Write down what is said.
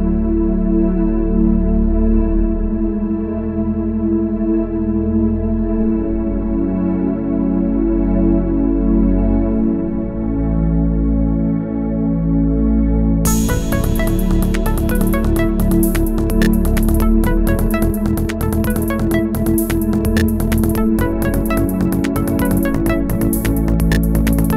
(no speech)